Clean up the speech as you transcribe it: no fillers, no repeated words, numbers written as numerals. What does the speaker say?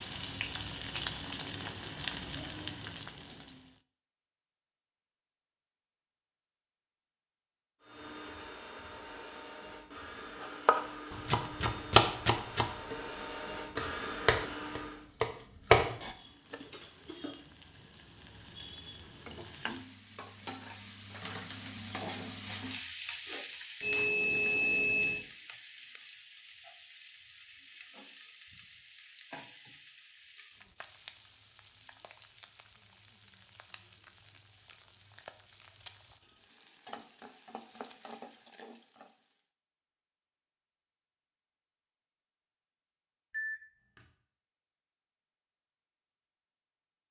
(no speech)